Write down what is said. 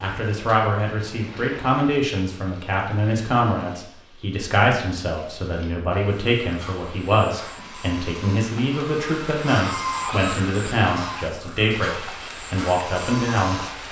After this robber had received great commendations from the captain and his comrades, he disguised himself so that nobody would take him for what he was, and taking his leave of the troop that night, went into the town just at daybreak, and walked up and down,